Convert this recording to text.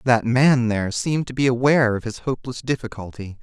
That man there seemed to be aware of his hopeless difficulty,